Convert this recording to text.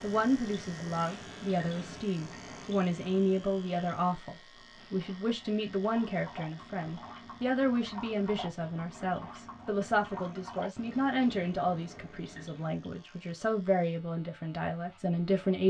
The one produces love, the other esteem. The one is amiable, the other awful. We should wish to meet the one character in a friend, the other we should be ambitious of in ourselves. Philosophical discourse need not enter into all these caprices of language, which are so variable in different dialects and in different ages